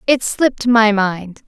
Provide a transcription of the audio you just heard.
It slipped my mind.